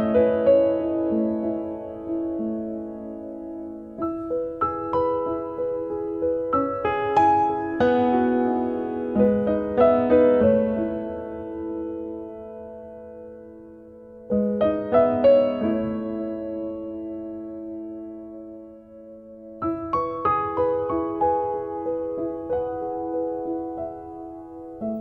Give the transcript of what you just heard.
(no speech)